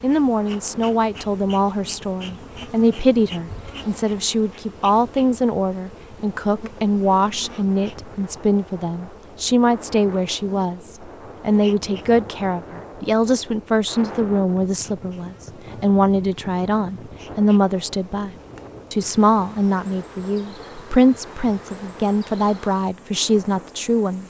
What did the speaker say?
In the morning Snow White told them all her story, and they pitied her, and said if she would keep all things in order, and cook and wash and knit and spin for them, she might stay where she was, and they would take good care of her. The eldest went first into the room where the slipper was, and wanted to try it on, and the mother stood by. "Too small, and not made for you. Prince, prince, look again for thy bride, for she is not the true one,"